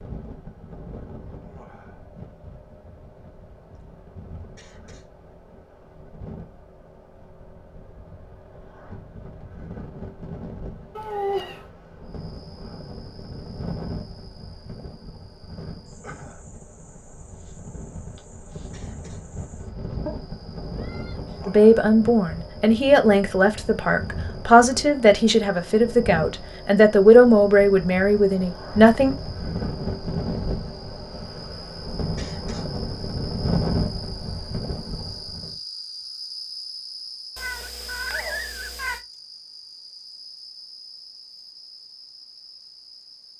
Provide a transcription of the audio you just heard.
The babe unborn, and he at length left the park, positive that he should have a fit of the gout, and that the widow Mowbray would marry within nothing.